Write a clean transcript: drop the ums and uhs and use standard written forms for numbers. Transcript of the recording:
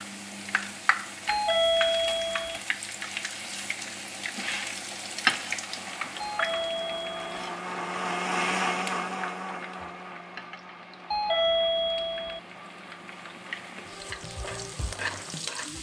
(no speech)